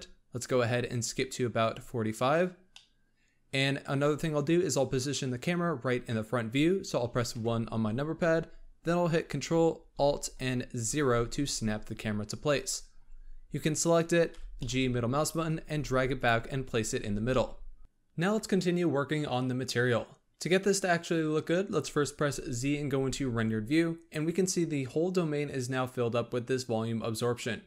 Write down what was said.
Let's go ahead and skip to about 45. And another thing I'll do is I'll position the camera right in the front view. So I'll press 1 on my number pad, then I'll hit Control, Alt, and 0 to snap the camera to place. You can select it, G middle mouse button, and drag it back and place it in the middle. Now let's continue working on the material. To get this to actually look good, let's first press Z and go into rendered view, and we can see the whole domain is now filled up with this volume absorption.